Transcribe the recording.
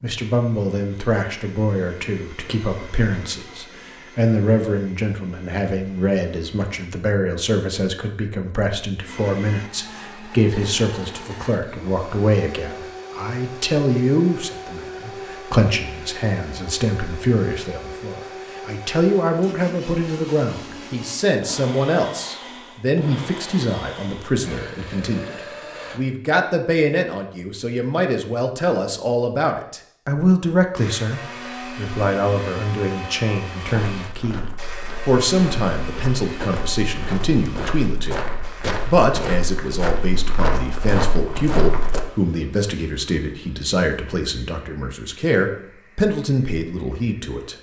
Mr. Bumble then thrashed a boy or two to keep up appearances, and the reverend gentleman, having read as much of the burial service as could be compressed into 4 minutes, gave his surplice to the clerk and walked away again. "I tell you," said the man, clenching his hands and stamping furiously on the floor, "I tell you I won't have her put into the ground." "He sent someone else." Then he fixed his eye on the prisoner and continued, "We've got the bayonet on you, so you might as well tell us all about it." "I will directly, sir," replied Oliver, undoing the chain and turning the key. For some time the penciled conversation continued between the two, but as it was all based upon the fanciful pupil, whom the investigator stated he desired to place in Dr. Mercer's care, Pendleton paid little heed to it.